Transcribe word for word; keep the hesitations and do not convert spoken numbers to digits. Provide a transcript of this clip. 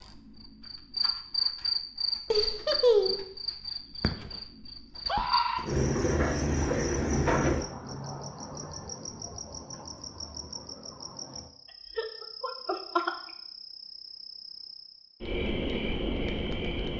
What the fuck?